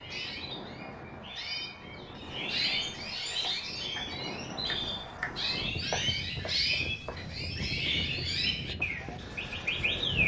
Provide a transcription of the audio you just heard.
(no speech)